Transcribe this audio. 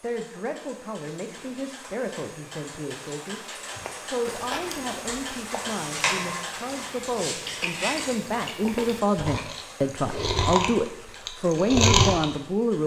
Their dreadful color makes me hysterical, he said to his soldiers. So if I am to have any peace of mind, we must charge the foe and drive them back into the fog vent, said Trot. I'll do it, for when you're gone, the Boolooroo